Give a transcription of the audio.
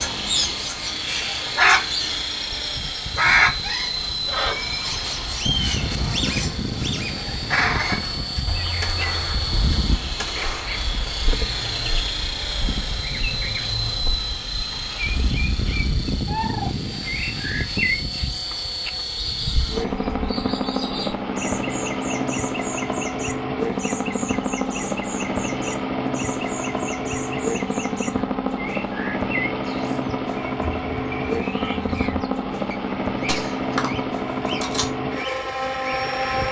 (no speech)